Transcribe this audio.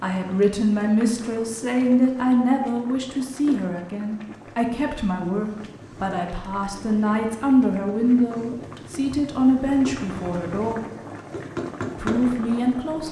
I had written my mistress saying that I never wished to see her again. I kept my word, but I passed the nights under her window, seated on a bench before her door. Prove me and close